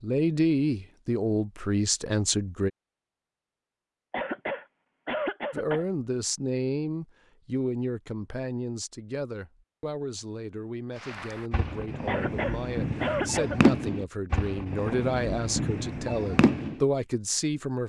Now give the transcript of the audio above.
Lady, the old priest answered gravely, "You've earned this name, you and your companions together." 2 hours later, we met again in the great hall, but Maya said nothing of her dream, nor did I ask her to tell it, though I could see from her